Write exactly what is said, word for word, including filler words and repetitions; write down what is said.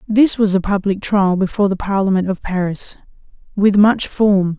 This was a public trial before the Parliament of Paris, with much form,